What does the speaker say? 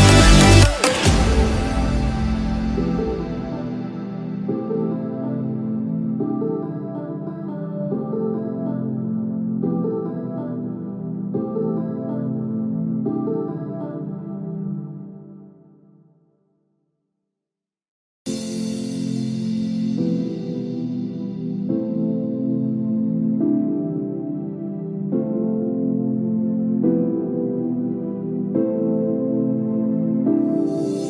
(no speech)